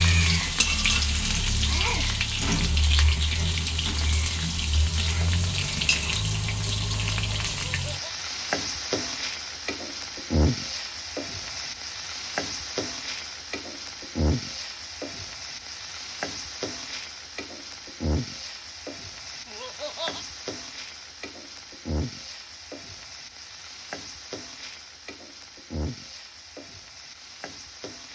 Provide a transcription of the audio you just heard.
(no speech)